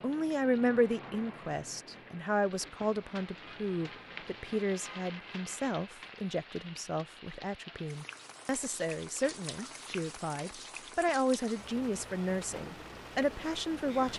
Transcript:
Only I remember the inquest and how I was called upon to prove that Peters had himself injected himself with atropine. Necessary, certainly, she replied, but I always had a genius for nursing and a passion for watching